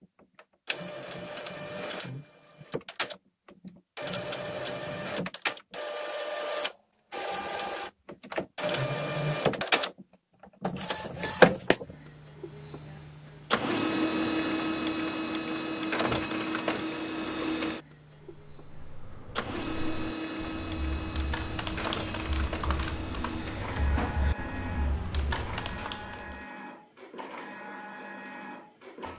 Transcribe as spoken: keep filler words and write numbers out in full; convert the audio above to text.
(no speech)